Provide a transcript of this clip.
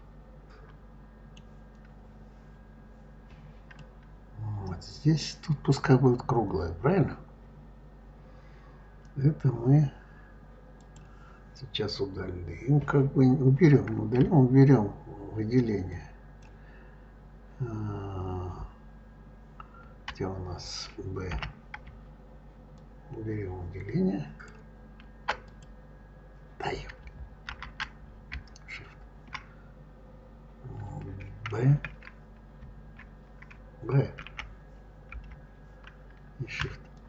Вот здесь, тут пускай будет круглое, правильно? Это мы сейчас удалим, как бы уберем, не удалим, уберем выделение. Где у нас B? Уберем выделение. Дай. B. B. И Shift.